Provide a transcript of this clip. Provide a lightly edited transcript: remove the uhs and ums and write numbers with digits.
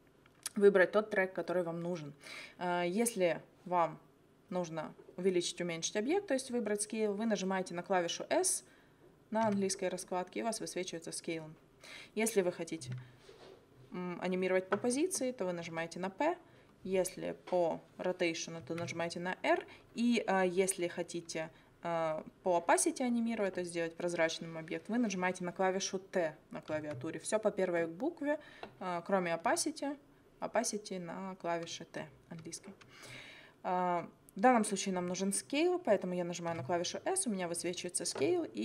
выбрать тот трек, который вам нужен. Если вам нужно увеличить, уменьшить объект, то есть выбрать Scale, вы нажимаете на клавишу S на английской раскладке, и у вас высвечивается Scale. Если вы хотите анимировать по позиции, то вы нажимаете на P. Если по Rotation, то нажимаете на R. И если хотите по Opacity анимировать, то есть сделать прозрачным объект, вы нажимаете на клавишу T на клавиатуре. Все по первой букве, кроме Opacity. Opacity на клавише T английской. В данном случае нам нужен Scale, поэтому я нажимаю на клавишу S, у меня высвечивается Scale.